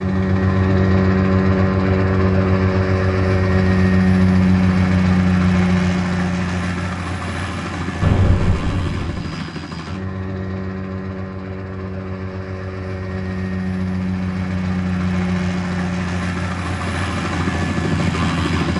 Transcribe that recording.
(no speech)